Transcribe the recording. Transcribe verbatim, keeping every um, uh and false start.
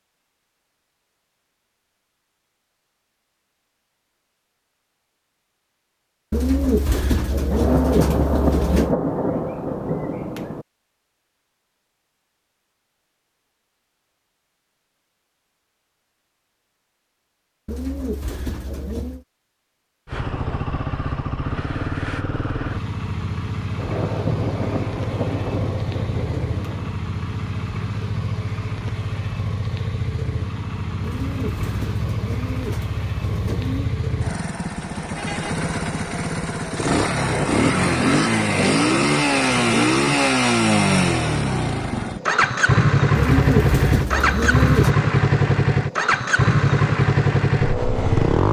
(no speech)